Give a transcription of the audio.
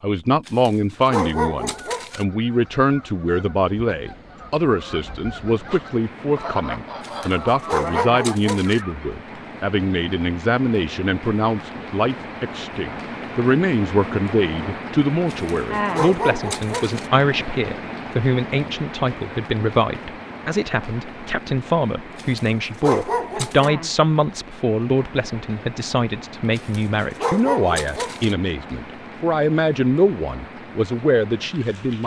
I was not long in finding one, and we returned to where the body lay. Other assistance was quickly forthcoming, and a doctor residing in the neighborhood, having made an examination and pronounced life extinct. The remains were conveyed to the mortuary. Lord Blessington was an Irish peer for whom an ancient title had been revived. As it happened, Captain Farmer, whose name she bore, had died some months before Lord Blessington had decided to make a new marriage. You know, I asked in amazement, for I imagined no one was aware that she had been